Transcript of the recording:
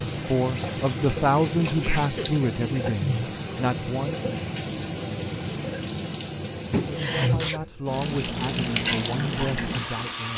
For, of the thousands who pass through it every day, not one not long with agony for one breath to die.